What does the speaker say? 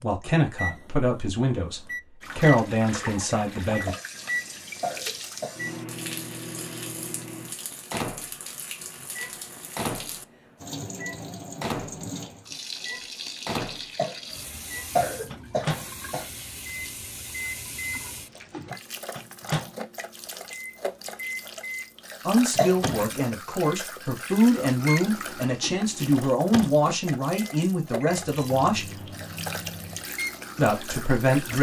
While Kennicott put up his windows, Carol danced inside the bedroom. Unskilled work and, of course, her food and room and a chance to do her own washing right in with the rest of the wash. To prevent